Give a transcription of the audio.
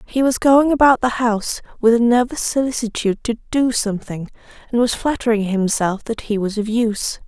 He was going about the house with a nervous solicitude to do something, and was flattering himself that he was of use.